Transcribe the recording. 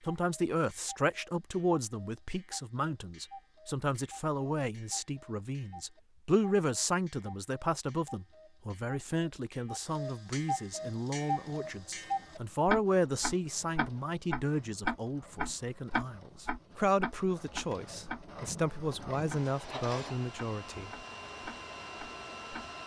Sometimes the earth stretched up towards them with peaks of mountains. Sometimes it fell away in steep ravines. Blue rivers sang to them as they passed above them, or very faintly came the song of breezes in lone orchards, and far away the sea sang mighty dirges of old forsaken isles. Crowd approved the choice, and Stumpy was wise enough to bow to the majority.